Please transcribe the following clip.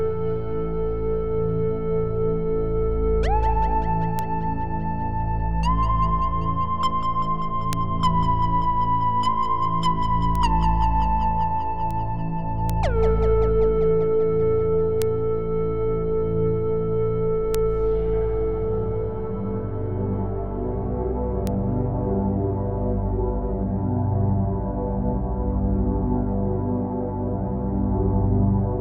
(no speech)